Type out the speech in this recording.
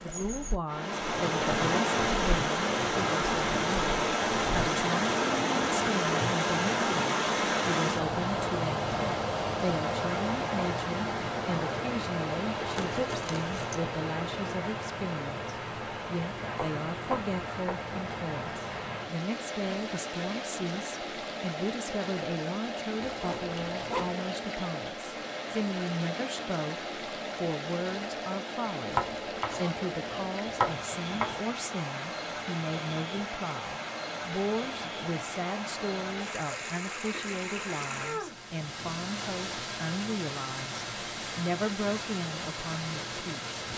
The rule was that if the inside ring it was open wide, but as long as the man was standing within the ring it was open to all. They are children of nature, and occasionally she whips them with the lashes of experience. Yet they are forgetful and careless. The next day the storm ceased, and we discovered a large herd of buffalo almost upon us. Zimri never spoke, for words are folly, and to the calls of sin or sinner he made no reply. Boers with sad stories of unappreciated lives and fond hopes unrealized never broke in upon his peace.